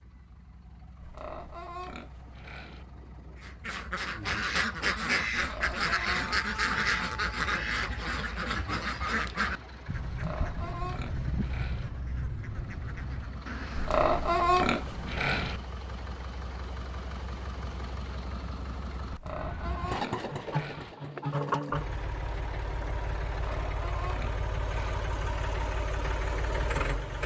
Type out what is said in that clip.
Mhm.